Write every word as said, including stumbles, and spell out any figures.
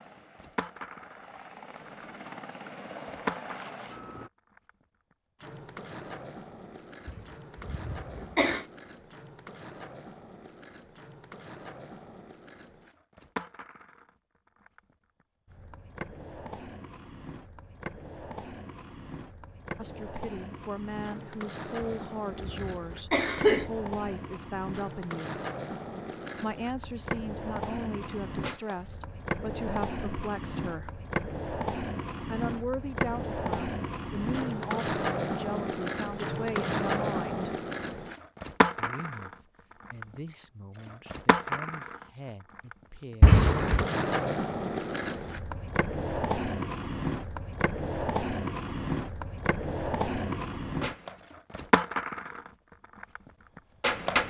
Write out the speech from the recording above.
Ask your pity for a man whose whole heart is yours, whose whole life is bound up in you. My answer seemed not only to have distressed, but to have perplexed her. An unworthy doubt of her, the mean offspring of jealousy, found its way into my mind. Sure enough, at this moment the hermit's head appeared.